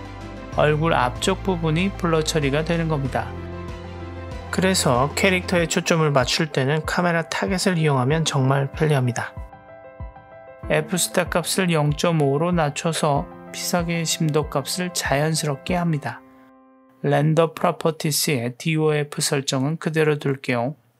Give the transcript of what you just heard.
얼굴 앞쪽 부분이 블러 처리가 되는 겁니다. 그래서 캐릭터에 초점을 맞출 때는 카메라 타겟을 이용하면 정말 편리합니다. f-star 값을 0.5로 낮춰서 피사계의 심도 값을 자연스럽게 합니다. 렌더 프로퍼티스의 DOF 설정은 그대로 둘게요.